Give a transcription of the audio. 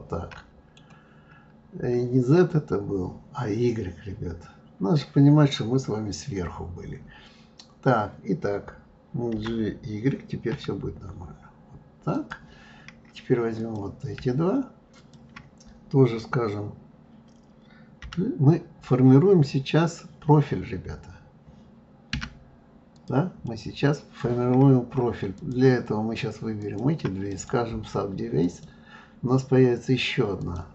так. И не Z это был, а Y, ребята. Надо же понимать, что мы с вами сверху были. Так, итак, GY, теперь все будет нормально. Вот так. Теперь возьмем вот эти два. Тоже скажем. Мы формируем сейчас профиль, ребята. Да? Мы сейчас формируем профиль. Для этого мы сейчас выберем эти две и скажем Subdevice. У нас появится еще одна